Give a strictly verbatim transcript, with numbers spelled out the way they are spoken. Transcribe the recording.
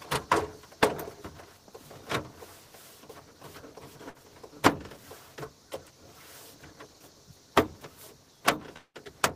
(no speech)